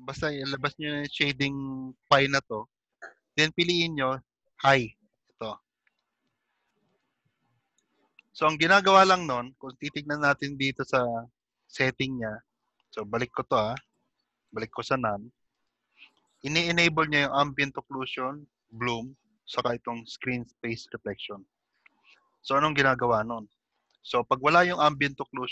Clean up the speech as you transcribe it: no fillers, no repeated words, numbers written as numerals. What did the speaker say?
basta ilabas nyo na yung shading pie na to. Then piliin nyo, high. Ito. So, ang ginagawa lang nun, kung titignan natin dito sa setting niya, so balik ko to balik ko sa none, ini-enable niya yung ambient occlusion, bloom, saka itong screen space reflection. So, anong ginagawa nun? So, pag wala yung ambient occlusion,